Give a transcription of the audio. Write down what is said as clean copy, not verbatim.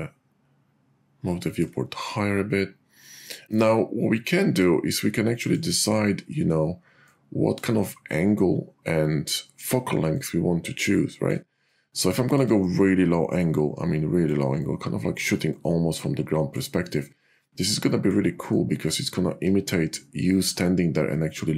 move the viewport higher a bit. Now, what we can do is we can actually decide, you know, what kind of angle and focal length we want to choose, right? So if I'm going to go really low angle, kind of like shooting almost from the ground perspective, this is going to be really cool because it's going to imitate you standing there and actually